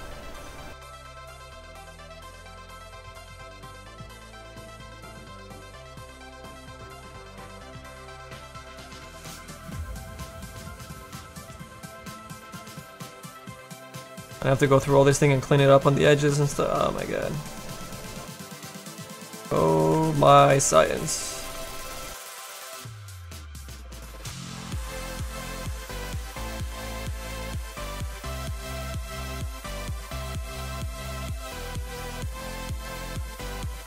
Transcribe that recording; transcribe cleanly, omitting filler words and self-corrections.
I have to go through all this thing and clean it up on the edges and stuff. Oh my god. Oh my science.